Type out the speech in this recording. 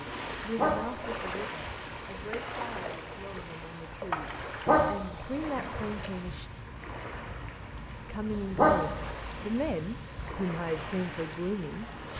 We announced it a great fire exploded among the trees, and when that pointing coming in came, the men, whom I had seen so gloomy,